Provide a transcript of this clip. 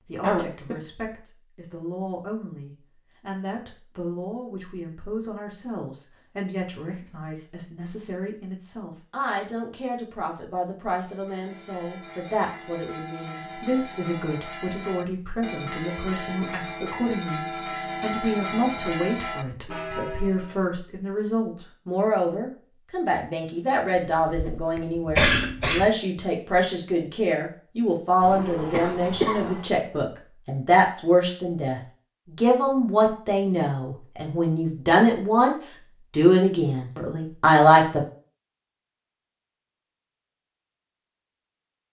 The object of respect is the law only, and that the law which we impose on ourselves, and yet recognize as necessary in itself. I don't care to profit by the price of a man's soul, for that's what it would mean. This is a good which is already present in the person who acts accordingly, and we have not to wait for it to appear first in the result. Moreover, come back, Binkie, that red dove isn't going anywhere. Unless you take precious good care, you will fall under the damnation of the checkbook, and that's worse than death. Give 'em what they know, and when you've done it once, do it again. I like the